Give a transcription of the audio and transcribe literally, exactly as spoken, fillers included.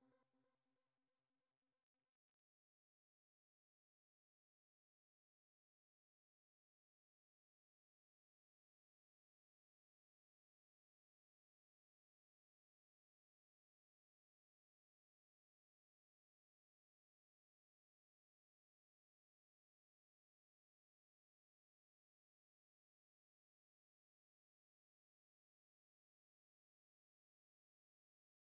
(no speech)